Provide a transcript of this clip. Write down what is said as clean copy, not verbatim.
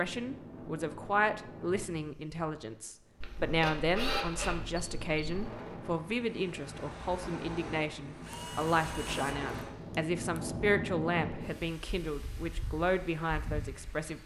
expression was of quiet, listening intelligence, but now and then, on some just occasion, for vivid interest or wholesome indignation, a light would shine out, as if some spiritual lamp had been kindled which glowed behind those expressive